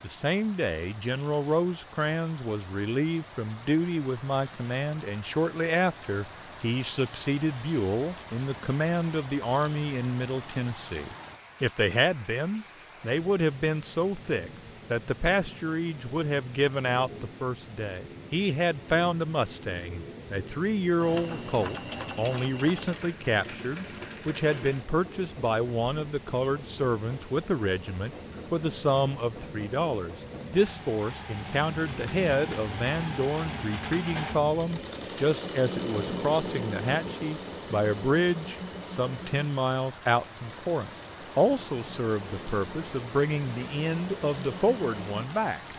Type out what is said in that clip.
The same day General Rosecrans was relieved from duty with my command, and shortly after he succeeded Buell in the command of the army in Middle Tennessee. If they had been, they would have been so thick that the pasturage would have given out the first day. He had found a mustang, a 3-year-old colt, only recently captured, which had been purchased by one of the colored servants with the regiment for the sum of $3. This force encountered the head of Van Dorn's retreating column just as it was crossing the Hatchie by a bridge some 10 miles out from Corinth. Also served the purpose of bringing the end of the forward one back.